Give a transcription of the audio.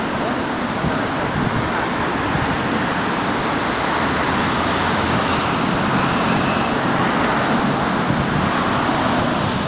(no speech)